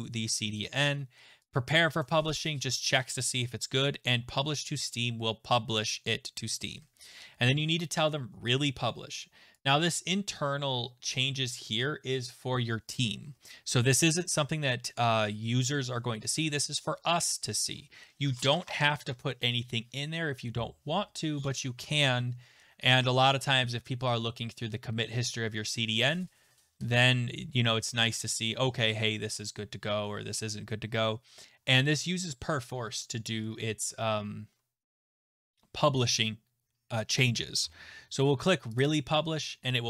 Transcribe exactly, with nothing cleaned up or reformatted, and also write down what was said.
the C D N. Prepare for publishing just checks to see if it's good, and publish to Steam will publish it to Steam. And then you need to tell them really publish. Now, this internal changes here is for your team. So this isn't something that uh, users are going to see. This is for us to see. You don't have to put anything in there if you don't want to, but you can. And a lot of times if people are looking through the commit history of your C D N, then, you know, it's nice to see, okay, hey, this is good to go, or this isn't good to go. And this uses Perforce to do its um, publishing uh, changes. So we'll click really publish, and it will